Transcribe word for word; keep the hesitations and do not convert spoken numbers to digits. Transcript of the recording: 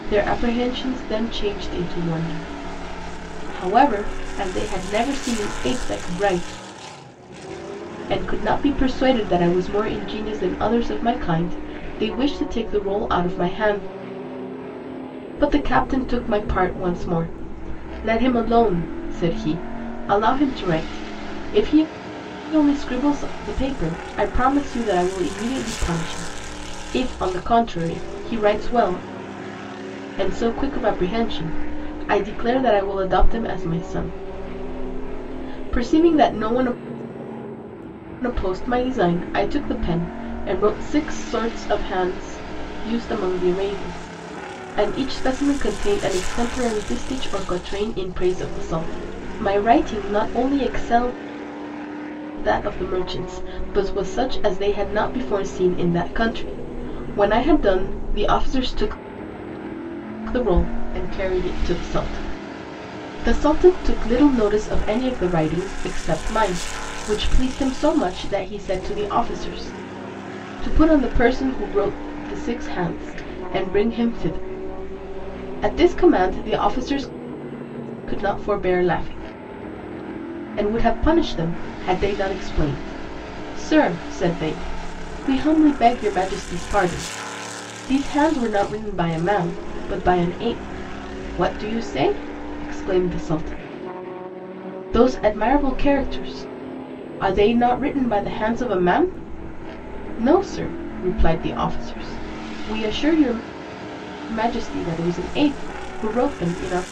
Their apprehensions then changed into wonder. However, as they had never seen an ape that could write, and could not be persuaded that I was more ingenious than others of my kind, they wished to take the roll out of my hand. But the captain took my part once more. "Let him alone," said he. "Allow him to write. If he only scribbles the paper, I promise you that I will immediately punish him. If, on the contrary, he writes well, and so quick of apprehension, I declare that I will adopt him as my son." Perceiving that no one opposed my design, I took the pen, and wrote six sorts of hands used among the Arabians, and each specimen contained an extemporary distich or quatrain in praise of the Sultan. My writing not only excelled that of the merchants, but was such as they had not before seen in that country. When I had done, the officers took the roll and carried it to the Sultan. The Sultan took little notice of any of the writings except mine, which pleased him so much that he said to the officers to put on the person who wrote the six hands, and bring him thither. At this command the officers could not forbear laughing, and would have punished them had they not explained. "Sir," said they, "we humbly beg your Majesty's pardon. These hands were not written by a man, but by an ape." "What do you say?" exclaimed the Sultan. "Those admirable characters, are they not written by the hands of a man?" "No, sir," replied the officers. "We assure your Majesty that it was an ape who wrote them in our